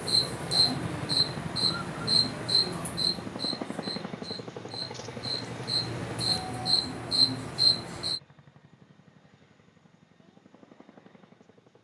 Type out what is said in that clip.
(no speech)